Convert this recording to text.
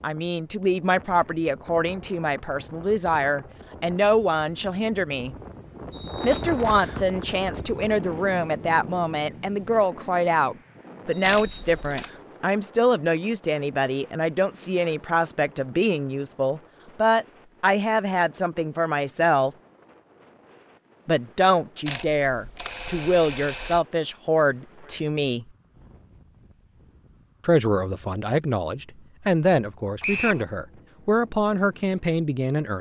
I mean to leave my property according to my personal desire, and no one shall hinder me." Mr. Watson chanced to enter the room at that moment, and the girl cried out, "But now it's different. I'm still of no use to anybody, and I don't see any prospect of being useful, but I have had something for myself." "But don't you dare to will your selfish hoard to me." Treasurer of the fund, I acknowledged, and then, of course, returned to her, whereupon her campaign began in earnest.